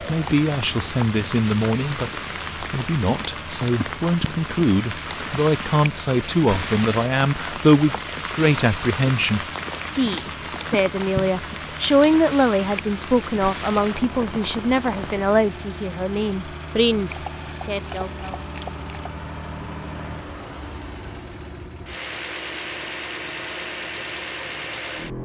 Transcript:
Maybe I shall send this in the morning, but maybe not, so won't conclude, though I can't say too often that I am, though with great apprehension. D, said Amelia, showing that Lily had been spoken of among people who should never have been allowed to hear her name. Friend, said Gilderoy.